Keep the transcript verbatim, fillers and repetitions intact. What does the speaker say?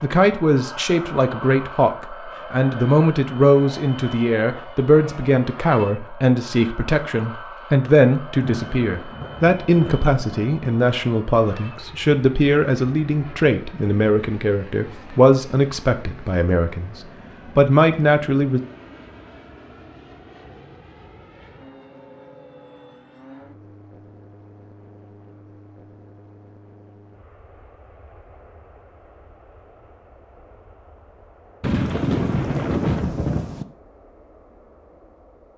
The kite was shaped like a great hawk, and the moment it rose into the air, the birds began to cower and seek protection, and then to disappear. That incapacity in national politics should appear as a leading trait in American character was unexpected by Americans, but might naturally re-